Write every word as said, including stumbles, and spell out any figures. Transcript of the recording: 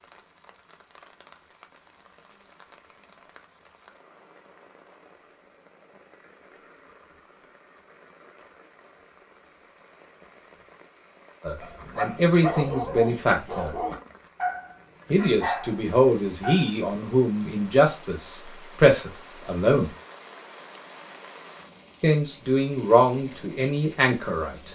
And everything's benefactor. Hideous to behold is he on whom injustice presseth alone. Against doing wrong to any anchorite.